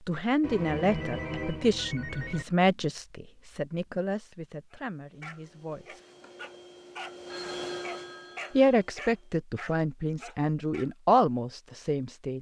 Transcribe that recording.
"To hand in a letter a petition to His Majesty," said Nicholas with a tremor in his voice. He had expected to find Prince Andrew in almost the same state